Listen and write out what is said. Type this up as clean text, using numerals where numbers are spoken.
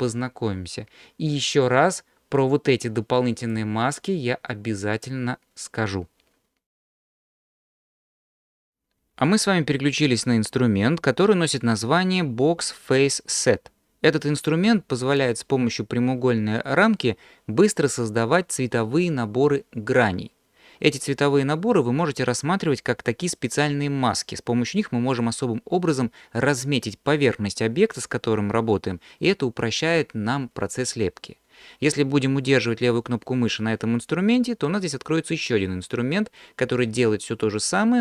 познакомимся. И еще раз про вот эти дополнительные маски я обязательно скажу. А мы с вами переключились на инструмент, который носит название Box Face Set. Этот инструмент позволяет с помощью прямоугольной рамки быстро создавать цветовые наборы граней. Эти цветовые наборы вы можете рассматривать как такие специальные маски. С помощью них мы можем особым образом разметить поверхность объекта, с которым работаем, и это упрощает нам процесс лепки. Если будем удерживать левую кнопку мыши на этом инструменте, то у нас здесь откроется еще один инструмент, который делает все то же самое,